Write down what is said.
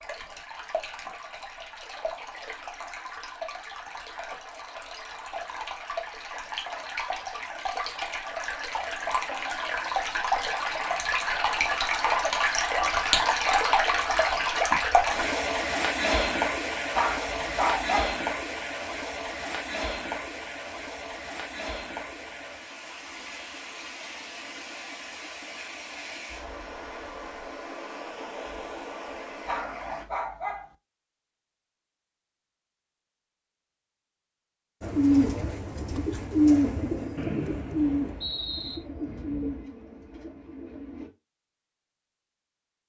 (no speech)